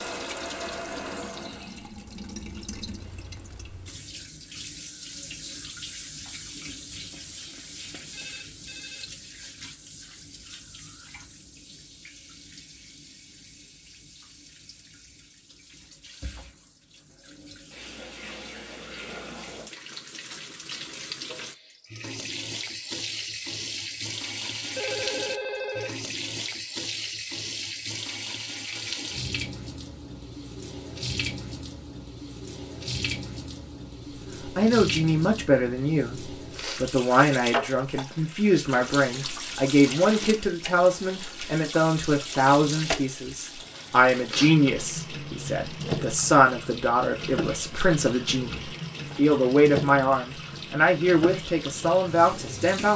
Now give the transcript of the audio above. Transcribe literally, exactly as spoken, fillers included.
I know Genie much better than you, but the wine I had drunk had confused my brain. I gave one kick to the talisman, and it fell into a thousand pieces. "I am a genius," he said, "the son of the daughter of Iblis, Prince of the Genii. Feel the weight of my arm, and I herewith take a solemn vow to stamp out